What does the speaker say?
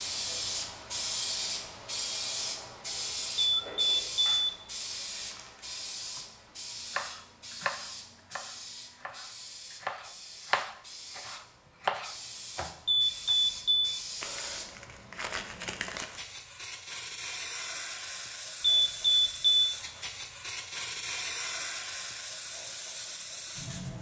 (no speech)